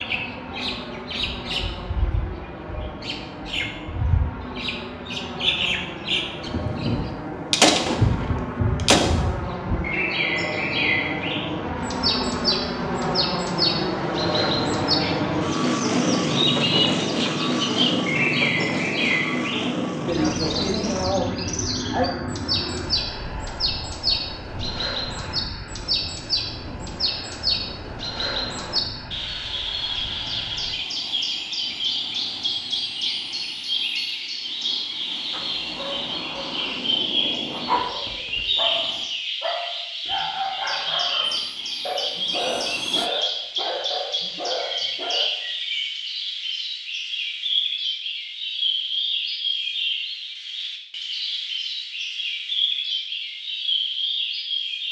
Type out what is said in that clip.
(no speech)